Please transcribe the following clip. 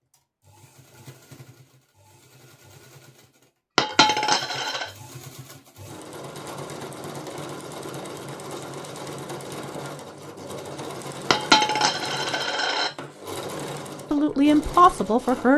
Absolutely impossible for her